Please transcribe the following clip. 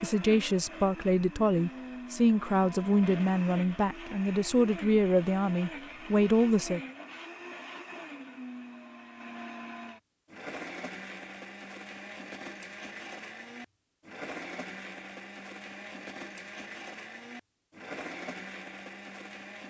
The sagacious Barclay de Tolly, seeing crowds of wounded men running back and the disordered rear of the army, weighed all the sick.